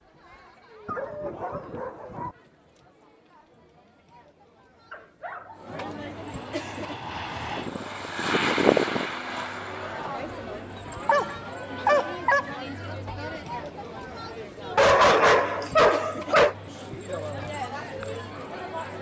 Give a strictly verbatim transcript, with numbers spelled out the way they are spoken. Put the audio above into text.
(no speech)